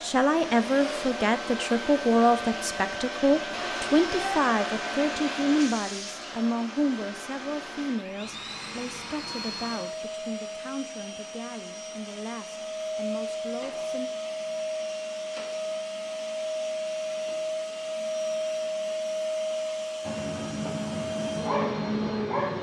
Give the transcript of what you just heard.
Shall I ever forget the triple horror of that spectacle? 25 or 30 human bodies, among whom were several females, lay scattered about between the counter and the galley in the last and most loathsome